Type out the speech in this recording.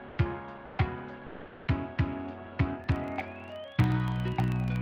(no speech)